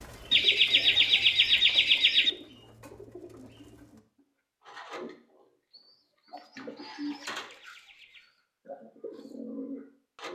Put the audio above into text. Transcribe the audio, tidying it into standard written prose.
(no speech)